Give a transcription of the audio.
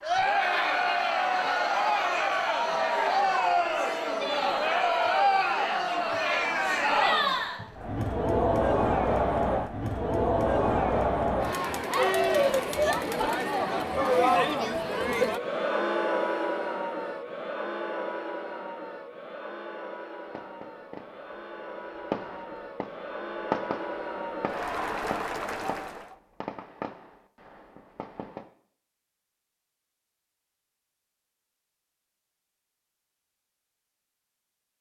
(no speech)